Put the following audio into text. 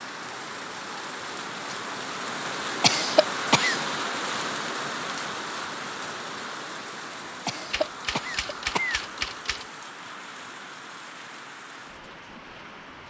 (no speech)